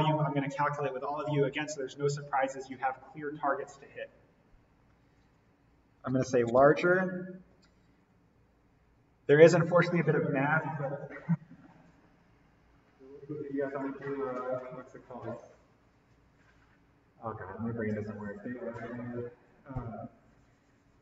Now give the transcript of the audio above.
I'm going to calculate with all of you, again, so there's no surprises. You have clear targets to hit. I'm going to say larger. There is, unfortunately, a bit of math, but you guys want to do, what's it called? Oh, God, my brain doesn't work.